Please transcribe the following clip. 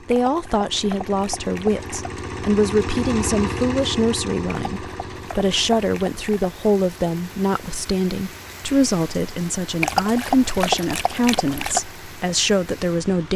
They all thought she had lost her wits and was repeating some foolish nursery rhyme, but a shudder went through the whole of them, notwithstanding, which resulted in such an odd contortion of countenance as showed that there was no